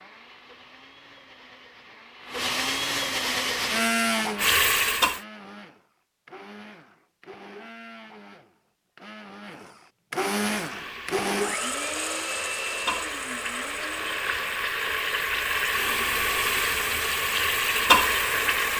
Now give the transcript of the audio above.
(no speech)